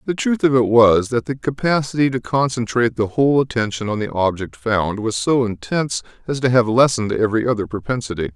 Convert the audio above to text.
The truth of it was that the capacity to concentrate the whole attention on the object found was so intense as to have lessened every other propensity.